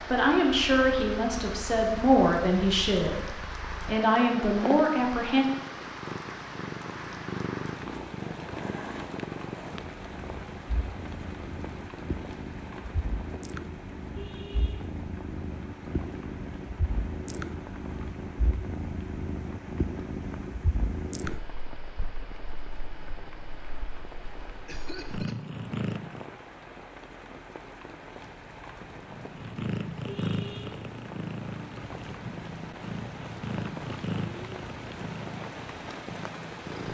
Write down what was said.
but I am sure he must have said more than he should, and I am the more apprehensive.